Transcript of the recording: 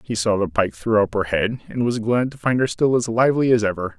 He saw the pike throw up her head and was glad to find her still as lively as ever.